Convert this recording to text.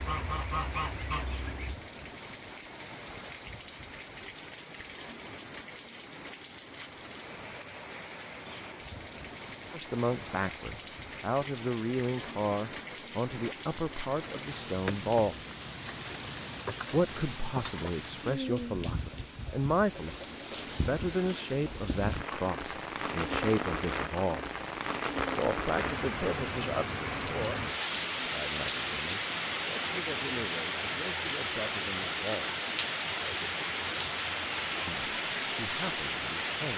Push the monk backward, out of the reeling car, onto the upper part of the stone ball. What could possibly express your philosophy, and my philosophy, better than the shape of that cross, and the shape of this ball? For practical purposes, of course, replied Maximilian. What is at any rate a great deal better than the ball? He happened to be